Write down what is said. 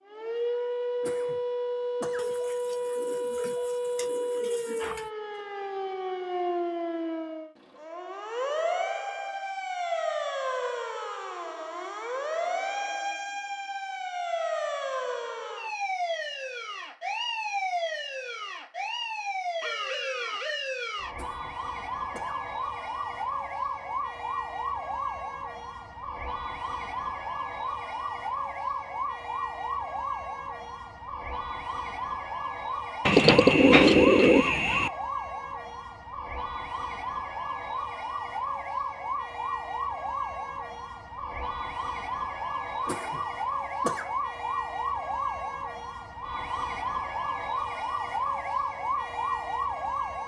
(no speech)